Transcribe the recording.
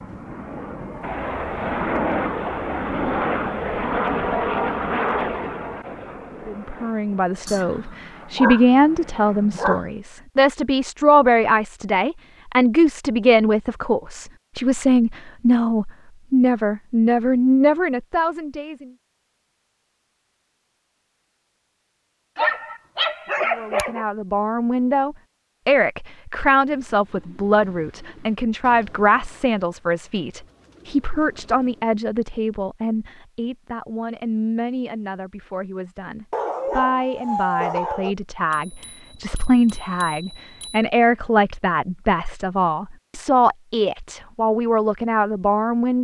Purring by the stove, she began to tell them stories. There's to be strawberry ice today, and goose to begin with, of course. She was saying, no, never, never, never in 1,000 days. They were looking out of the barn window. Eric crowned himself with bloodroot and contrived grass sandals for his feet. He perched on the edge of the table and ate that one and many another before he was done. By and by, they played tag, just plain tag, and Eric liked that best of all. He saw it while we were looking out of the barn window.